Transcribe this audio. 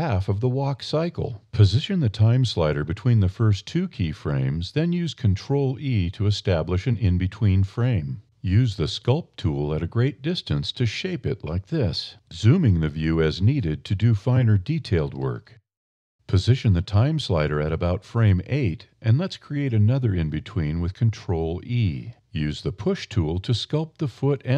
half of the walk cycle. Position the time slider between the first 2 keyframes, then use Ctrl-E to establish an in-between frame. Use the Sculpt tool at a great distance to shape it like this, zooming the view as needed to do finer detailed work. Position the time slider at about frame 8, and let's create another in-between with Ctrl-E. Use the Push tool to sculpt the foot and